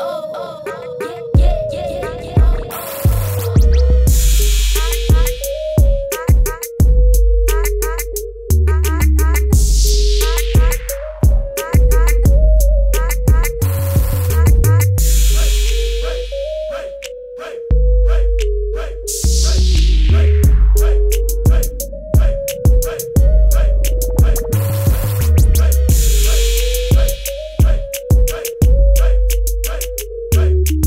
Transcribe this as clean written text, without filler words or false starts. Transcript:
(no speech)